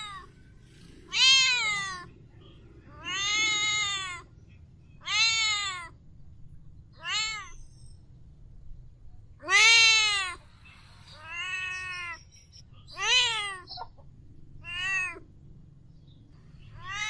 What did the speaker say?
(no speech)